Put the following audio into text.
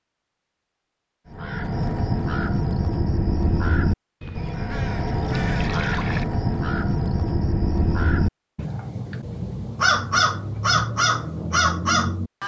(no speech)